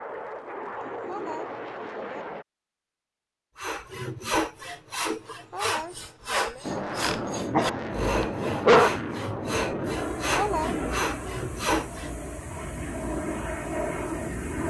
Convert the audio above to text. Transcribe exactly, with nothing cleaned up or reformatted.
Go ahead. Go ahead. Go ahead.